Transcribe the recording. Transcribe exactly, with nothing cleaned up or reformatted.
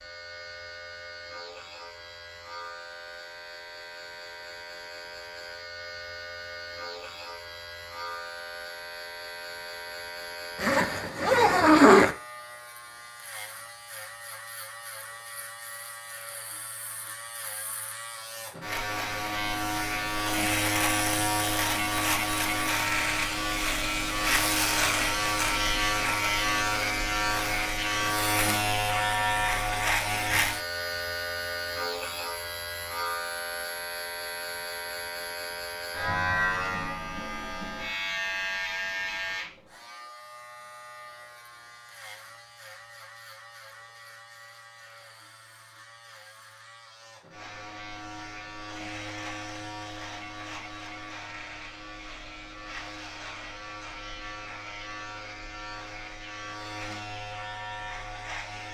(no speech)